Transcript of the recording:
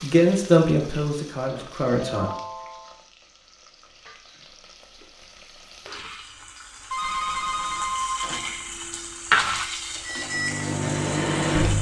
Begins dumping your pills to Claritin.